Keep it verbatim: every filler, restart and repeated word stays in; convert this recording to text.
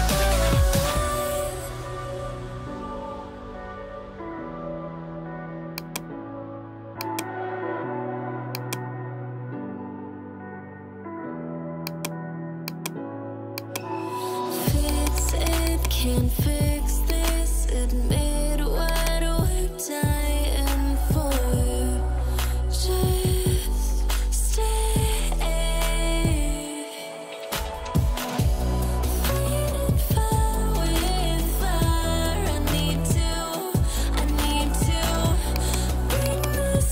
Can't fix this, admit what we're dying for. Just stay. Fighting fire with fire. I need to, I need to bring this